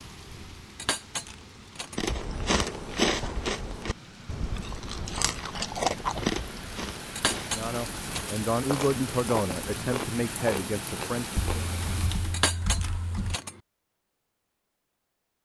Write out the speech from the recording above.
And Don Hugo de Cardona attempt to make head against the French.